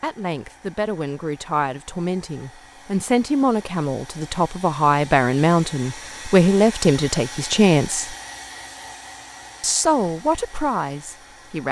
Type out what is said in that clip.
At length the Bedouin grew tired of tormenting, and sent him on a camel to the top of a high barren mountain, where he left him to take his chance. "So, what a prize!" he